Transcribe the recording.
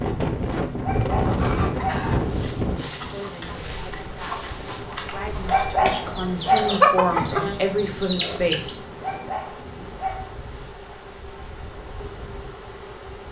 Wagons stretch concave forms on every foot of space.